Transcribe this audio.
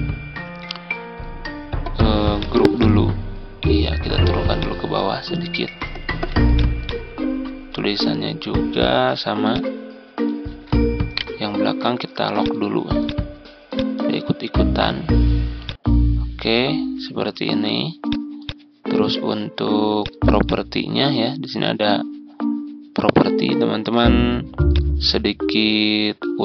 grup dulu. Iya, kita turunkan dulu ke bawah sedikit. Tulisannya juga sama. Yang belakang kita lock dulu. Ikut-ikutan. Oke, seperti ini. Terus untuk propertinya ya, di sini ada properti, teman-teman sedikit